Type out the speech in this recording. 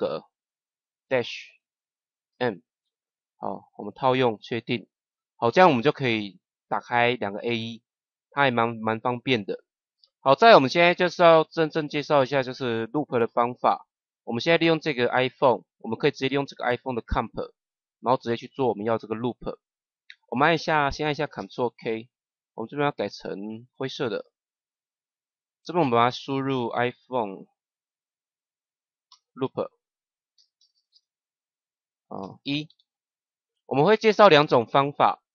格 -m， 好，我们套用确定，好，这样我们就可以打开两个 A1， 它还蛮方便的。好，再来我们现在就是要真正介绍一下就是 loop 的方法。我们现在利用这个 iPhone， 我们可以直接利用这个 iPhone 的 comp， 然后直接去做我们要这个 loop。我们先按一下 Ctrl K， 我们这边要改成灰色的。这边我们把它输入 iPhone loop 1。我们会介绍两种方法。